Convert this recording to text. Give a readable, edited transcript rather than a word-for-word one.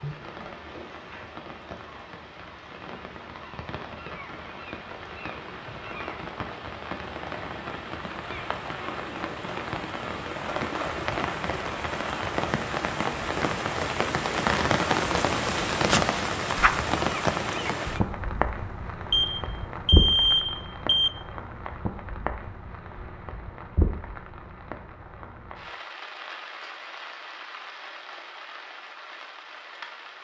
(no speech)